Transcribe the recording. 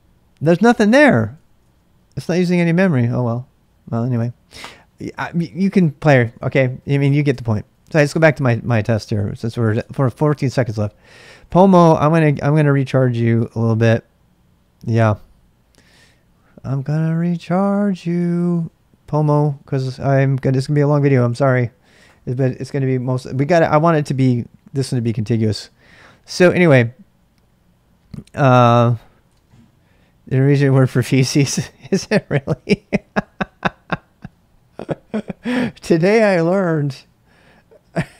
There's nothing there. It's not using any memory. Oh, well. Well, anyway. You can play, okay? I mean, you get the point. So let's go back to my test here, since we're for 14 seconds left. Pomo, I'm gonna recharge you a little bit. Yeah. I'm gonna recharge you, Pomo, because this is gonna be a long video. I'm sorry, but it's gonna be I want it to be this one to be contiguous. So anyway, the Norwegian word for feces, is it really? Today I learned.